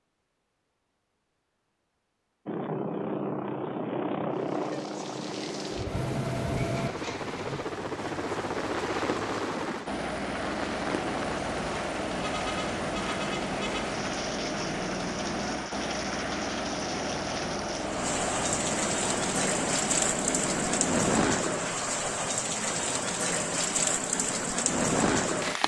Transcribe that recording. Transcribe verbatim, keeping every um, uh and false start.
(no speech)